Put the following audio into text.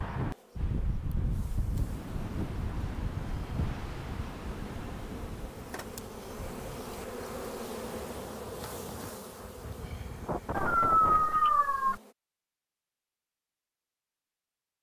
(no speech)